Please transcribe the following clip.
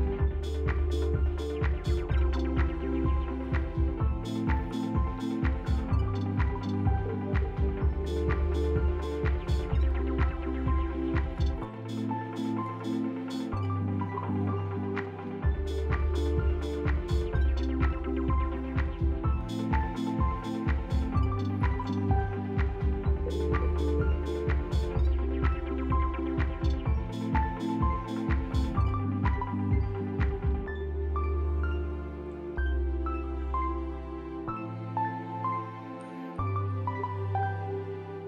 (no speech)